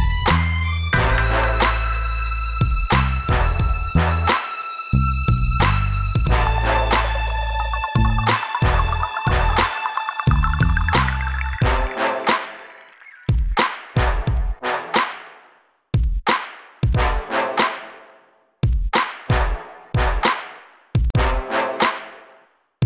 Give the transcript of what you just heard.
(no speech)